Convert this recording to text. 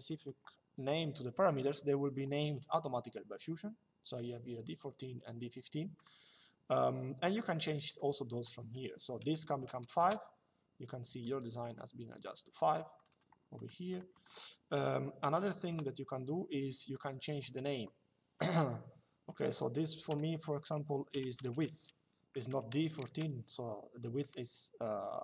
specific name to the parameters, they will be named automatically by Fusion. So you have here D14 and D15. And you can change also those from here. So this can become 5. You can see your design has been adjusted to 5 over here. Another thing that you can do is you can change the name. Okay, so this for me, for example, is the width. It's not D14, so the width is